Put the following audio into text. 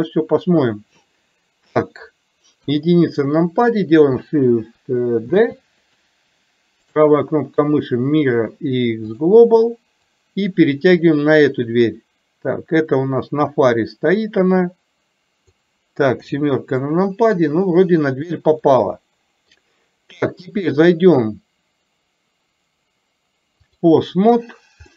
все посмотрим. Так, единица на нампаде, делаем Shift-D. Правая кнопка мыши Mirror и X Global. И перетягиваем на эту дверь. Так, это у нас на фаре стоит она. Так, семерка на нампаде. Ну, вроде на дверь попала. Так, теперь зайдем в POS Mode.